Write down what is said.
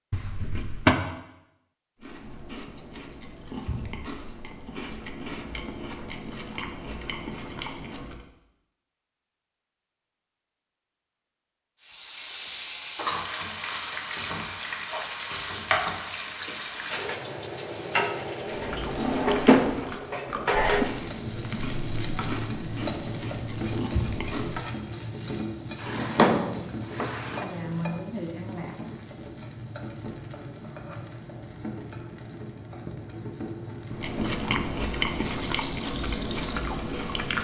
(no speech)